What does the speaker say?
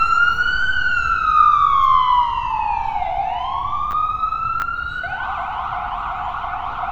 (no speech)